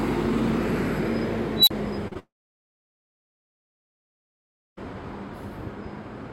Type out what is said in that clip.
(no speech)